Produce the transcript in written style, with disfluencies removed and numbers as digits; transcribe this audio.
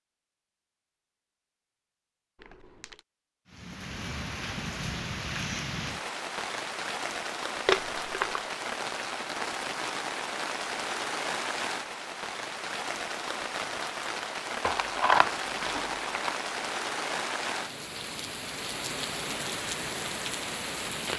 (no speech)